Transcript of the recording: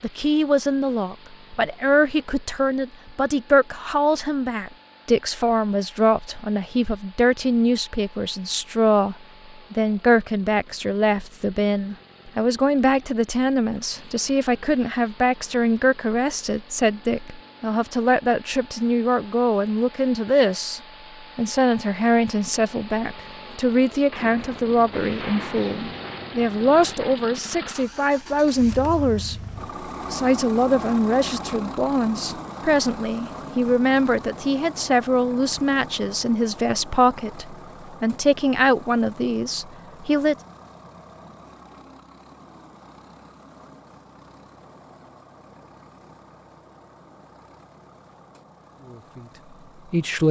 The key was in the lock, but ere he could turn it, Buddy Girk hauled him back. Dick's form was dropped on a heap of dirty newspapers and straw. Then Girk and Baxter left the bin. "I was going back to the tenements to see if I couldn't have Baxter and Girk arrested," said Dick. "I'll have to let that trip to New York go and look into this." And Senator Harrington settled back to read the account of the robbery in full. "They have lost over $65,000, besides a lot of unregistered bonds." Presently he remembered that he had several loose matches in his vest pocket, and taking out one of these, he lit feet. Each